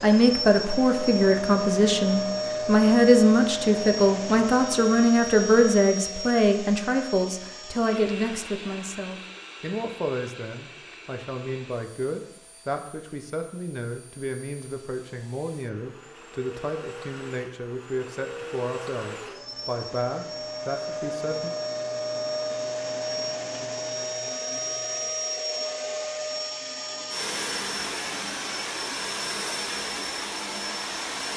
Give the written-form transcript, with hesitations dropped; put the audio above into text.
I make but a poor figure at composition. My head is much too fickle. My thoughts are running after birds' eggs, play, and trifles, till I get vexed with myself. In what follows, then, I shall mean by good that which we certainly know to be a means of approaching more nearly to the type of human nature which we have set before ourselves. By bad, that which we certainly